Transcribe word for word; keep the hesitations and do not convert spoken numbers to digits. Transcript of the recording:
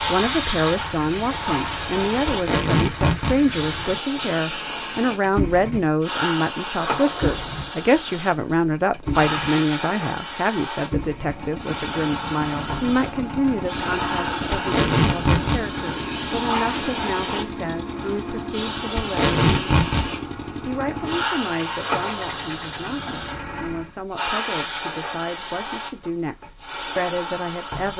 One of the pair was John Watkins, and the other was a heavy-set stranger with bushy hair and a round red nose and mutton-chop whiskers. "I guess you haven't rounded up quite as many as I have, have you?" said the detective with a grim smile. We might continue this contrast of the other characters, but enough has now been said, and we proceed to the letter. He rightfully surmised that John Watkins was not dead, and was somewhat puzzled to decide what he should do next. Dreaded that I had ever